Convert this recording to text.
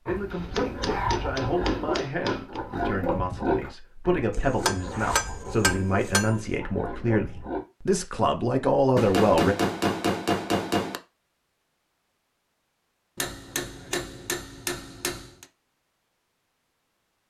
in the complaint which I hold in my hand," returned Demosthenes, putting a pebble in his mouth so that he might enunciate more clearly. "This club, like all other well-written..."